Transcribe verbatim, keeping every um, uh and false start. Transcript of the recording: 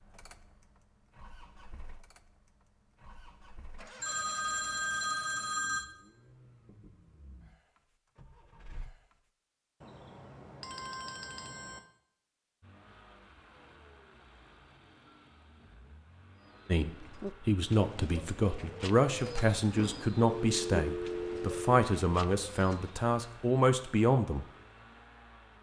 He was not to be forgotten. The rush of passengers could not be stayed. The fighters among us found the task almost beyond them.